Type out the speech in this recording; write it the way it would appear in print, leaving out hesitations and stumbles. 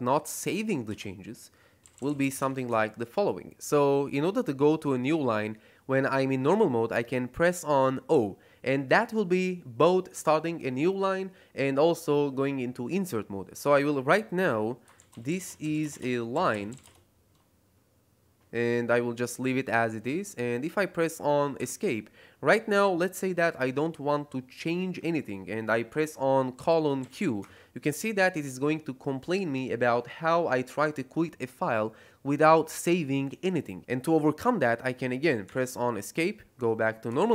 not saving the changes will be something like the following. So in order to go to a new line, when I'm in normal mode, I can press on O, and that will be both starting a new line and also going into insert mode. So I will right now, this is a line, and I will just leave it as it is. And if I press on escape, right now, let's say that I don't want to change anything, and I press on colon Q, you can see that it is going to complain me about how I try to quit a file without saving anything. And to overcome that, I can again press on escape, go back to normal